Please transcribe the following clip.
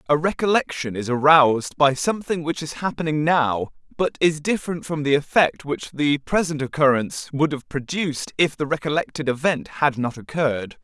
A recollection is aroused by something which is happening now, but is different from the effect which the present occurrence would have produced if the recollected event had not occurred.